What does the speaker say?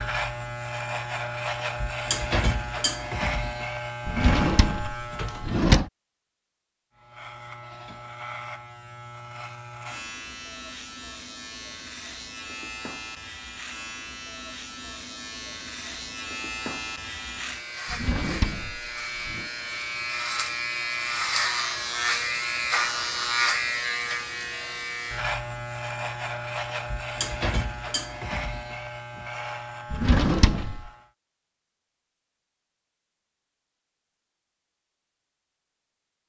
(no speech)